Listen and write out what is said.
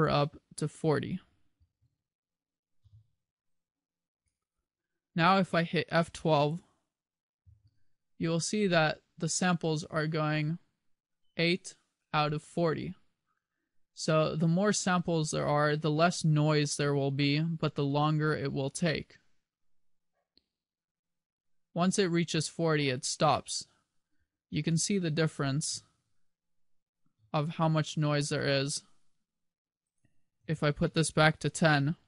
up to 40. Now if I hit F12, you will see that the samples are going 8 out of 40. So the more samples there are, the less noise there will be, but the longer it will take. Once it reaches 40, it stops. You can see the difference of how much noise there is. If I put this back to 10,